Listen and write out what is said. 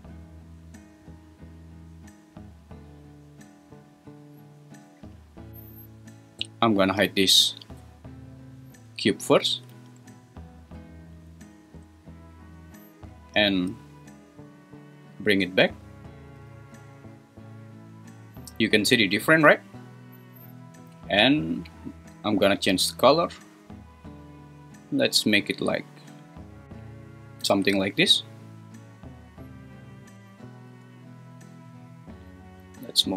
I'm gonna hide this cube first, and bring it back. You can see the difference, right? And I'm gonna change the color. Let's make it like something like this. Let's move